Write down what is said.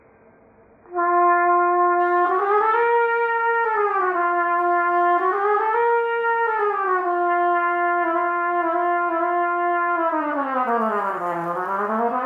(no speech)